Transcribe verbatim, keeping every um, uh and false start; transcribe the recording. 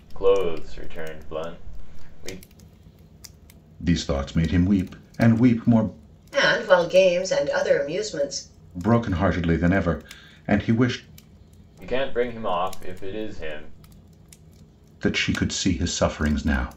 Clothes, returned Blunt. We... These thoughts made him weep, and weep more... And while games and other amusements... broken-heartedly than ever, and he wished... You can't bring him off if it is him. That she could see his sufferings now.